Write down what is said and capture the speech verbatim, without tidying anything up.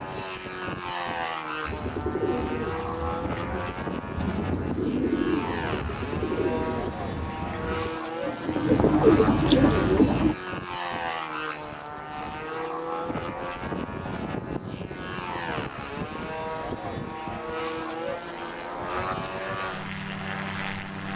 (no speech)